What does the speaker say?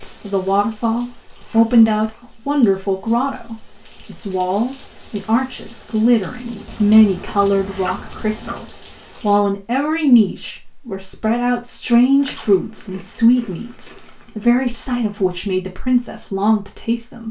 The waterfall opened out a wonderful grotto, its walls and arches glittering with many-colored rock crystals, while in every niche were spread out strange fruits and sweetmeats, the very sight of which made the princess long to taste them.